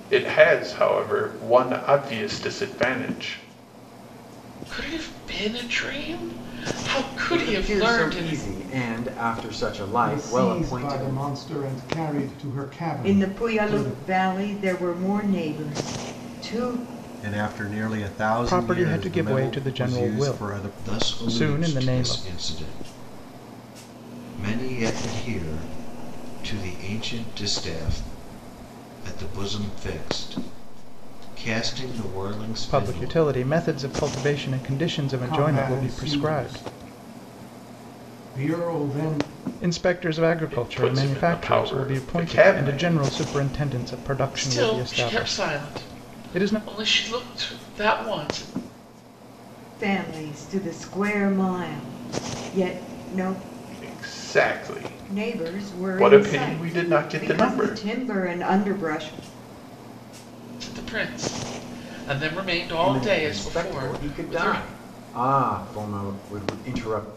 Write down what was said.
It has, however, one obvious disadvantage. Could it have been a dream? How could he have learned so easy, and after such a life, well appointed by the monster and carried to her cabin. In the Puyallup Valley, there were more neighbors. 2. And after nearly 1,000 property years, had to give way to the general will. Soon, in the name of incident, many yet adhere to the ancient distaff at the bosom fixed, casting the whirling spindle. Public utility, methods of cultivation, and conditions of enjoyment will be prescribed. The Earl then... Inspectors of agriculture and manufacturers will be appointed, and a general superintendence of production will be established. She kept silent. It is not... Only she looked that once. Families to the square mile, yet no... Exactly. Neighbors were what a pity we did not get the number. The timber and underbrush. To the prince, and then remained all day as before. He could die. Ah, Fulma would interrupt.